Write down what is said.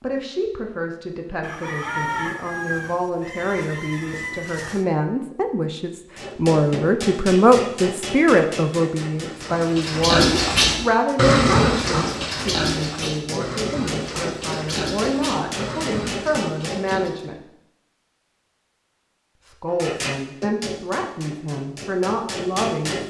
But if she prefers to depend for their safety on their voluntary obedience to her commands and wishes, moreover, to promote the spirit of obedience by reward rather than punishment, she can make the reward or not, according to her mode of management. Scolds him and threatens him for not loving